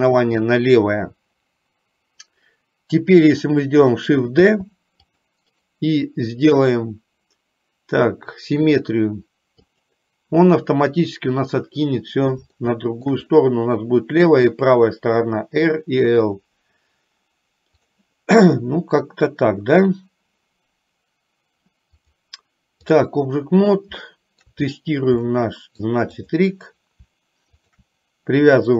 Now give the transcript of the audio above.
на левое. Теперь, если мы сделаем Shift-D и сделаем так симметрию, он автоматически у нас откинет все на другую сторону. У нас будет левая и правая сторона R и L. Ну, как-то так, да? Так, Object Mode. Тестируем наш, значит, риг. Привязываем